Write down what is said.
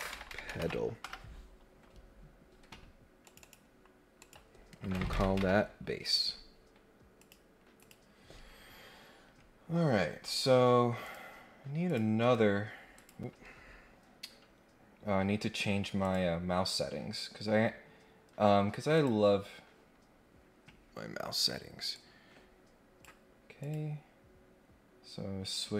pedal. And we'll call that bass. Alright, so I need another... I need to change my mouse settings because I love my mouse settings. Okay, so switch.